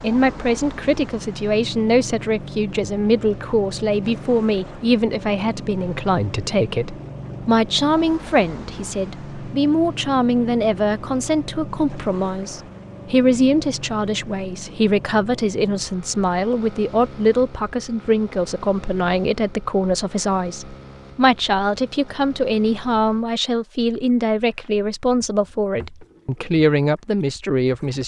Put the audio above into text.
In my present critical situation, no such refuge as a middle course lay before me, even if I had been inclined to take it. "My charming friend," he said, "be more charming than ever, consent to a compromise." He resumed his childish ways. He recovered his innocent smile, with the odd little puckers and wrinkles accompanying it at the corners of his eyes. "My child, if you come to any harm, I shall feel indirectly responsible for it." Clearing up the mystery of Mrs.